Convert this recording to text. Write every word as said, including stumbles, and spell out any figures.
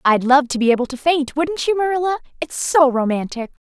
I'd love to be able to faint, wouldn't you, Marilla? It's so romantic.